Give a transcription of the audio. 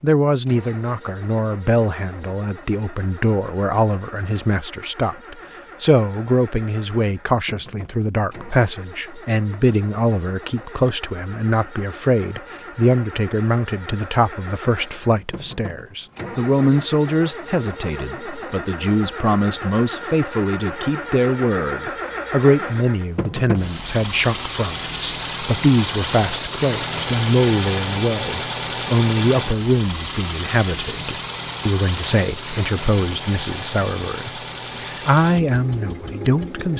There was neither knocker nor bell handle at the open door where Oliver and his master stopped, so, groping his way cautiously through the dark passage, and bidding Oliver keep close to him and not be afraid, the undertaker mounted to the top of the first flight of stairs. The Roman soldiers hesitated, but the Jews promised most faithfully to keep their word. A great many of the tenements had shop fronts, but these were fast closed and lowly in the way, only the upper rooms being inhabited. "You were going to say," interposed Mrs. Sowerberry. "I am nobody. Don't